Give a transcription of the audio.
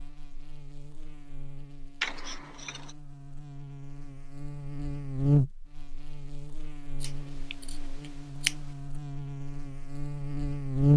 (no speech)